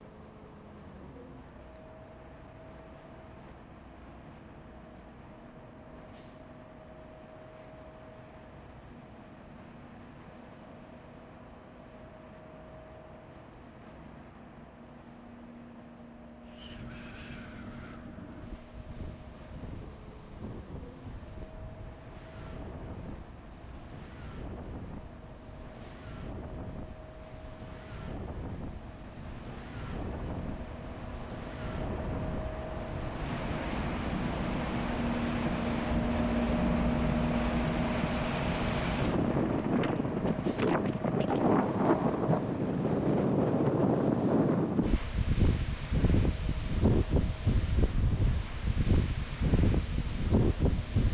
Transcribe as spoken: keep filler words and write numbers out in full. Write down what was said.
(no speech)